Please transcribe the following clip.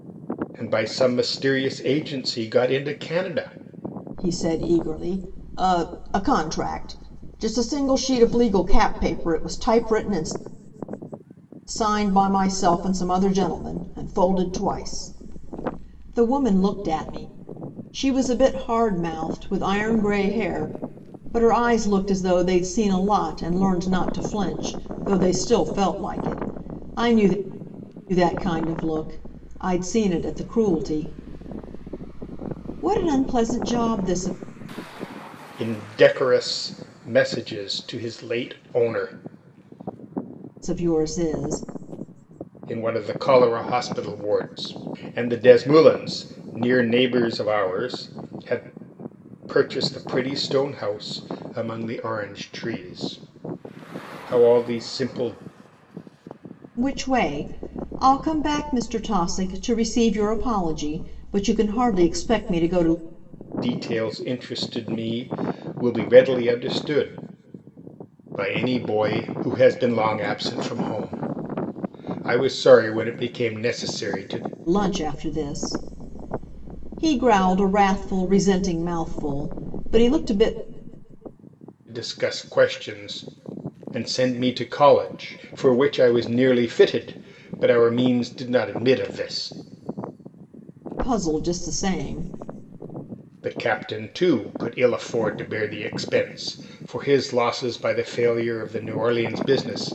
"And by some mysterious agency got into Canada," he said eagerly. "A contract. Just a single sheet of legal cap paper. It was typewritten and signed by myself and some other gentlemen, and folded twice." The woman looked at me. She was a bit hard mouthed, with iron gray hair, but her eyes looked as though they'd seen a lot and learned not to flinch, though they still felt like it. I knew that kind of look. I'd seen it at the Cruelty. "What an unpleasant job this is." "Indecorous messages to his late owner." "Of yours is." "In one of the cholera hospital wards. And the Desmoulins, near neighbors of ours, had purchased a pretty stone house among the orange trees. How all these simple..." "Which way? I'll come back, Mr. Tausig, to receive your apology, but you can hardly expect me to go to..." "Details interested me will be readily understood by any boy who has been long absent from home. I was sorry when it became necessary to..." "Lunch after this." He growled a wrathful, resenting mouthful, but he looked a bit... "discuss questions and send me to college, for which I was nearly fitted, but our means did not admit of this." Puzzled just the same. "The captain, too, could ill afford to bear the expense, for his losses by the failure of the New Orleans business